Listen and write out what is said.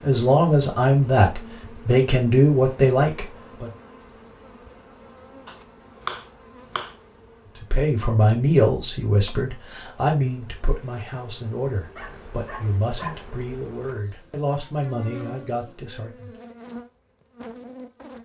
As long as I'm that, they can do what they like. But to pay for my meals, he whispered, I mean to put my house in order. But you mustn't breathe a word. I lost my money. I got disheartened.